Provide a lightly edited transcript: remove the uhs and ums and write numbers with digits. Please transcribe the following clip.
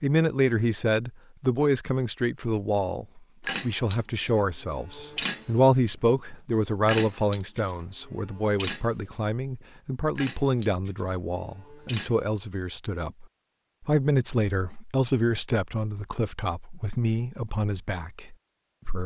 A minute later he said, "The boy is coming straight for the wall. We shall have to show ourselves." And while he spoke, there was a rattle of falling stones, where the boy was partly climbing and partly pulling down the dry wall, and so Elzevir stood up. 5 minutes later Elzevir stepped onto the cliff top with me upon his back.